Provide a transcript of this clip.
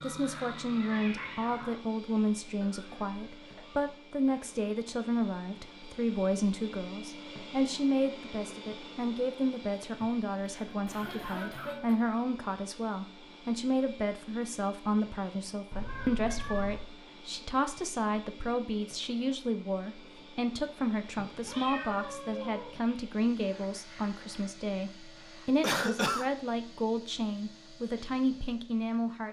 This misfortune ruined all the old woman's dreams of quiet, but the next day the children arrived, 3 boys and 2 girls, and she made the best of it and gave them the beds her own daughters had once occupied, and her own cot as well, and she made a bed for herself on the parlor sofa. And dressed for it, she tossed aside the pearl beads she usually wore, and took from her trunk the small box that had come to Green Gables on Christmas Day. In it was a thread-like gold chain with a tiny pink enamel heart